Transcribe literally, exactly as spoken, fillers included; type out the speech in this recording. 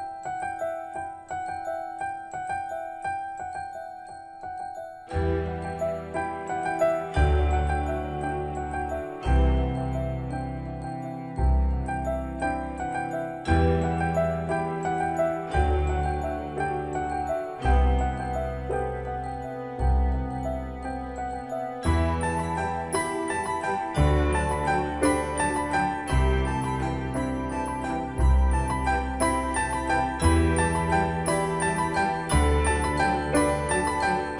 (no speech)